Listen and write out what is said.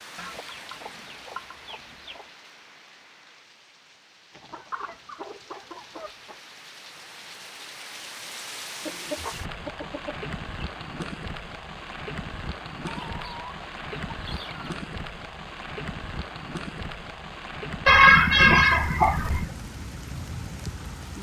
(no speech)